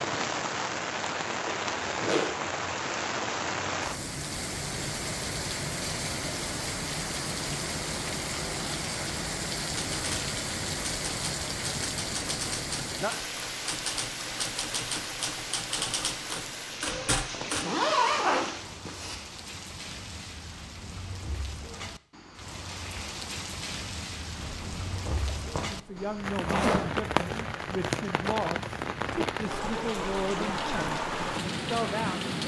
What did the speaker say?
The young nobleman Richard Moss took this little lord in charge and fell down and